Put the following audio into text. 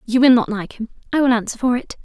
You will not like him, I will answer for it.